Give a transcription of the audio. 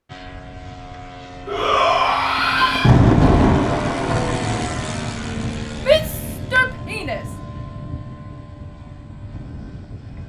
(no speech)